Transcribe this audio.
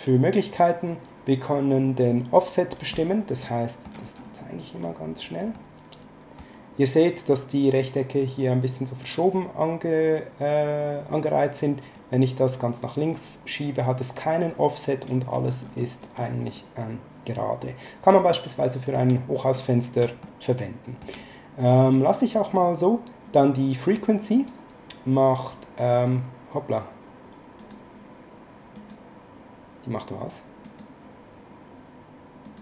für Möglichkeiten. Wir können den Offset bestimmen, das heißt, das zeige ich immer ganz schnell. Ihr seht, dass die Rechtecke hier ein bisschen so verschoben angereiht sind. Wenn ich das ganz nach links schiebe, hat es keinen Offset und alles ist eigentlich gerade. Kann man beispielsweise für ein Hochhausfenster verwenden. Lasse ich auch mal so. Dann die Frequency macht, hoppla, die macht was?